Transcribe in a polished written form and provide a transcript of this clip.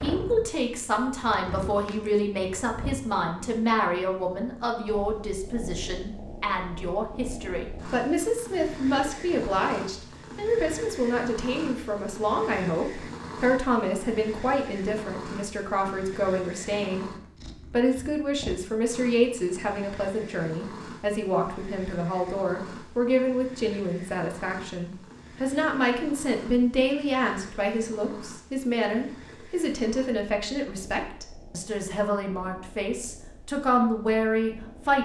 He will take some time before he really makes up his mind to marry a woman of your disposition and your history. But Mrs. Smith must be obliged, and her business will not detain you from us long, I hope. Herr Thomas had been quite indifferent to Mr. Crawford's going or staying, but his good wishes for Mr. Yates's having a pleasant journey, as he walked with him to the hall door, were given with genuine satisfaction. Has not my consent been daily asked by his looks, his manner, his attentive and affectionate respect? Sister's heavily marked face took on the wary,